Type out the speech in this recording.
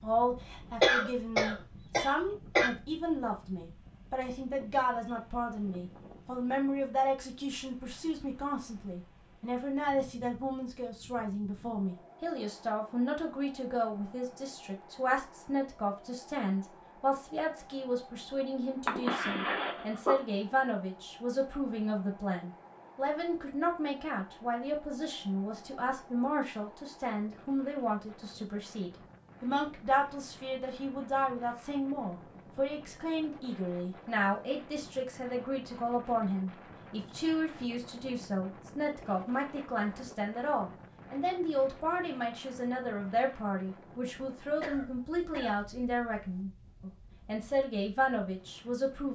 People have forgiven me. Some have even loved me. But I think that God has not pardoned me, for the memory of that execution pursues me constantly, and every night I see that woman's ghost rising before me. Heliostov would not agree to go with his district, who asked Snetkov to stand, while Sviatsky was persuading him to do so, and Sergei Ivanovitch was approving of the plan. Levin could not make out why the opposition was to ask the marshal to stand whom they wanted to supersede. The monk doubtless feared that he would die without saying more, for he exclaimed eagerly. Now 8 districts had agreed to call upon him. If 2 refused to do so, Snetkov might decline to stand at all, and then the old party might choose another of their party, which would throw them completely out in their reckoning. And Sergei Ivanovitch was approving